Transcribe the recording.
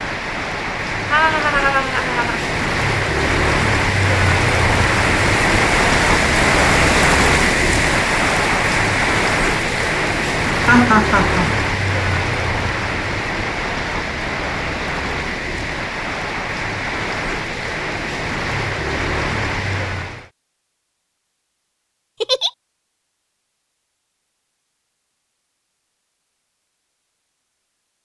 (no speech)